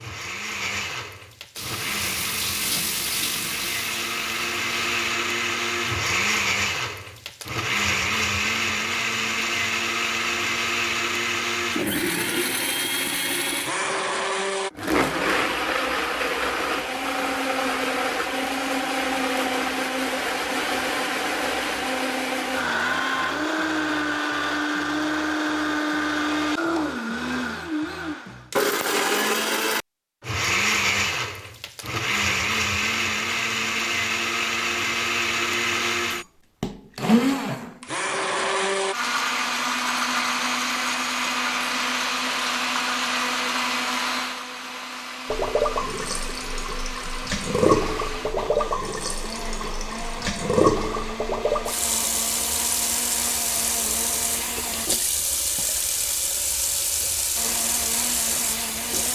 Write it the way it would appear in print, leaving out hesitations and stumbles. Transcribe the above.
(no speech)